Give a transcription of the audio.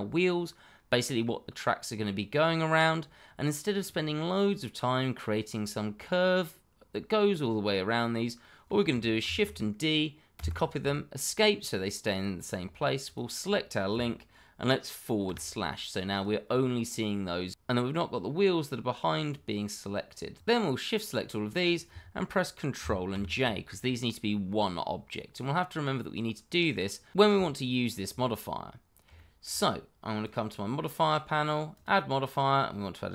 wheels, basically what the tracks are going to be going around, and instead of spending loads of time creating some curve that goes all the way around these, all we're going to do is Shift and D to copy them, escape so they stay in the same place. We'll select our link and let's /. So now we're only seeing those, and then we've not got the wheels that are behind being selected. Then we'll Shift select all of these and press Ctrl and J, because these need to be one object, and we'll have to remember that we need to do this when we want to use this modifier. So I'm going to come to my modifier panel, add modifier, and we want to add